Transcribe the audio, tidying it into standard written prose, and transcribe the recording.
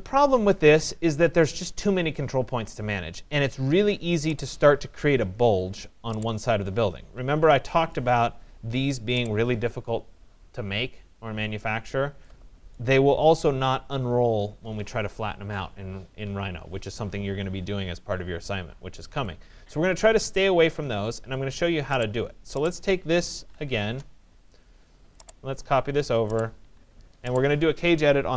The problem with this is that there's just too many control points to manage, and it's really easy to start to create a bulge on one side of the building. Remember I talked about these being really difficult to make or manufacture? They will also not unroll when we try to flatten them out in Rhino, which is something you're going to be doing as part of your assignment, which is coming. So we're going to try to stay away from those, and I'm going to show you how to do it. So let's take this again. Let's copy this over, and we're going to do a cage edit on